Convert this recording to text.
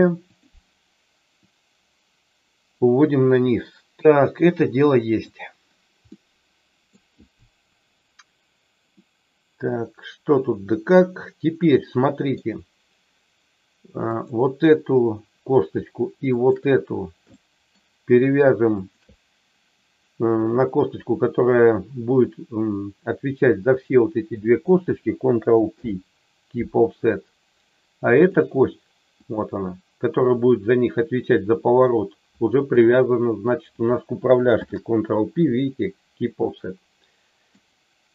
Уводим на низ. Так, это дело есть. Так, что тут да как. Теперь смотрите. Вот эту косточку и вот эту перевяжем на косточку, которая будет отвечать за все вот эти две косточки. Ctrl-T, Keep Offset. А эта кость, вот она, которая будет за них отвечать за поворот, уже привязана, значит, у нас к управляшке. Ctrl-P, видите, Keep Offset.